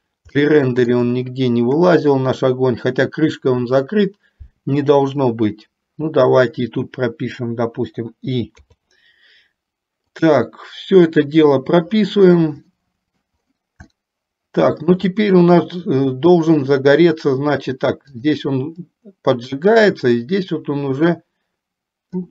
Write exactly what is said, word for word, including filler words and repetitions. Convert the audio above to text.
При рендере он нигде не вылазил, наш огонь, хотя крышкой он закрыт, не должно быть. Ну давайте и тут пропишем, допустим, и. Так, все это дело прописываем. Так, ну теперь у нас должен загореться, значит так, здесь он поджигается, и здесь вот он уже